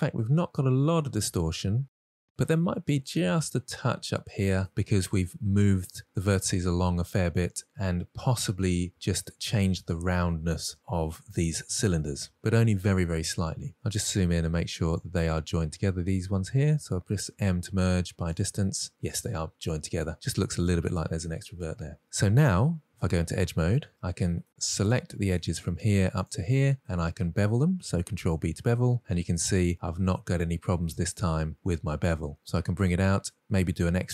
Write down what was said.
fact, we've not got a lot of distortion, but there might be just a touch up here because we've moved the vertices along a fair bit and possibly just changed the roundness of these cylinders, but only very, very slightly. I'll just zoom in and make sure that they are joined together, these ones here. So I'll press M to merge by distance. Yes, they are joined together. Just looks a little bit like there's an extra vert there. So now, if I go into edge mode, I can select the edges from here up to here and I can bevel them. So Control B to bevel, and you can see I've not got any problems this time with my bevel. So I can bring it out, maybe do an extra